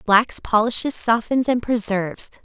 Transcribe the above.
Blacks, polishes, softens, and preserves.